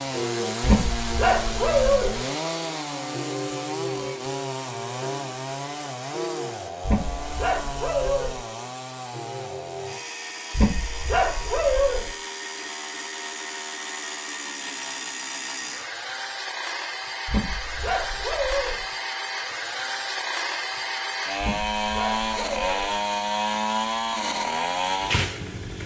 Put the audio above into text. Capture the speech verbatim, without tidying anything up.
(no speech)